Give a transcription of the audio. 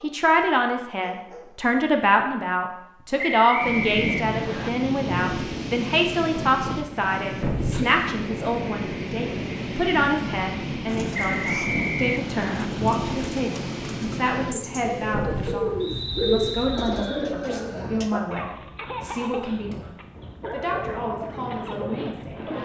He tried it on his head, turned it about and about, took it off and gazed at it within and without, then hastily tossed it aside and, snatching his old one from David, put it on his head, and they started off. David turned, walked to the table, and sat with his head bowed in his arms. "I must go to my mother first and feel my way, see what can be done." The doctor always called his little namesake.